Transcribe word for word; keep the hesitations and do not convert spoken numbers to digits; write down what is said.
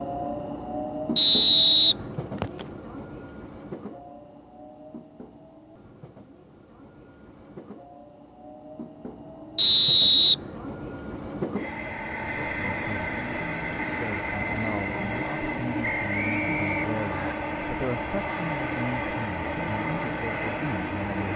The reflection of the